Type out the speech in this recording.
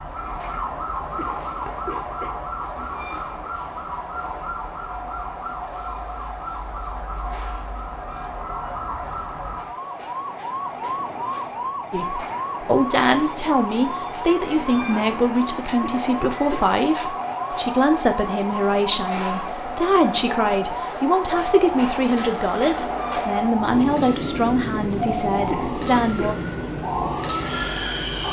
Oh, Dan, tell me, say that you think Meg will reach the county seat before 5? She glanced up at him, her eyes shining. Dad, she cried, you won't have to give me $300. Then the man held out a strong hand as he said, Dan will...